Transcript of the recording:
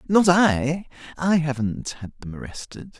Not I. I haven't had them arrested.